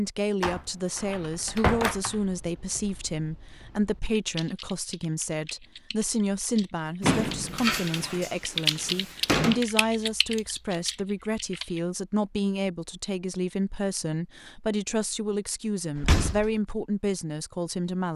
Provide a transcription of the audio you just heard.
gaily up to the sailors, who rose as soon as they perceived him, and the patron, accosting him, said, "The Signor Sindbad has left his compliments for your Excellency, and desires us to express the regret he feels at not being able to take his leave in person, but he trusts you will excuse him, as very important business calls him to Malaga."